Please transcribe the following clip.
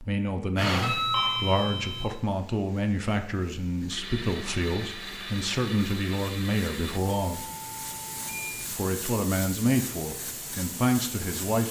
may know the name, large portmanteau manufacturers in Spitalfields, and certain to be Lord Mayor before long. For it's what a man's made for, and thanks to his wife